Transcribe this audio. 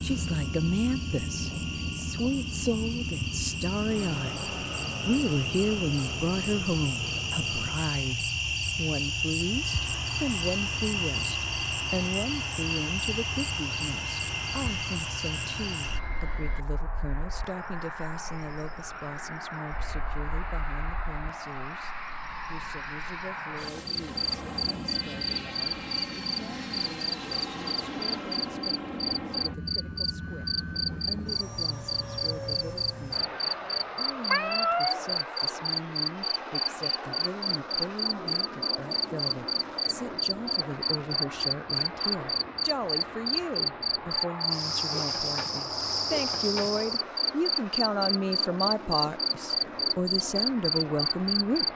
She's like a mantis, sweet-souled and starry-eyed. We were here when you brought her home, a bride. One flew east, and one flew west, and one flew into the cuckoo's nest. I think so, too, agreed the Little Colonel, stopping to fasten the locust blossoms more securely behind the pony's ears. Miss Elizabeth Lloyd Leeds, he spelled aloud, examining the address from his square-bent spectacles with a critical squint under the blossoms where the Little Colonel all enrolled herself this May morning, except the little Napoleon hat of black velvet set jauntily over her short white hair. "Jolly for you," before he answered more politely. "Thank you, Lloyd. You can count on me for my parts," or the sound of a welcoming whoop